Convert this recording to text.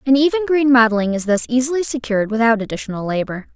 And even green modeling is thus easily secured without additional labor.